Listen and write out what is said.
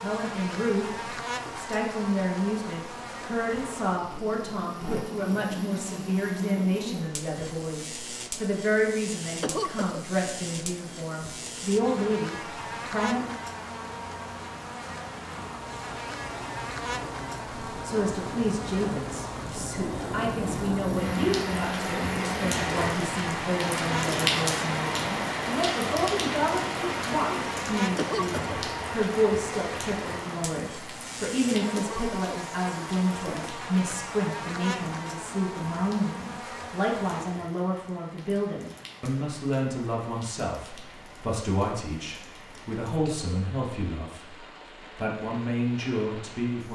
Helen and Ruth, stifling their amusement, heard and saw poor Tom put through a much more severe examination than the other boys, for the very reason that he had come dressed in his uniform. The old lady, trying so as to please Jabez. I guess we know what you've been up to, explained while he seemed older than the other boys in the room. Let the golden dollar keep quiet, commanded Judith, her voice still triply lowered. For even if Miss Picolet was out of the dormitory, Miss Sprint, the matron, was asleep in my own room, likewise on the lower floor of the building. One must learn to love oneself, thus do I teach, with a wholesome and healthy love, that one may endure to be